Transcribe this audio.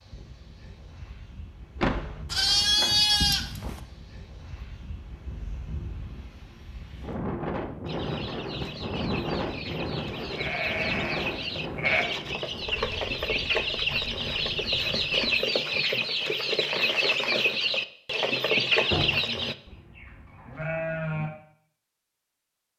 (no speech)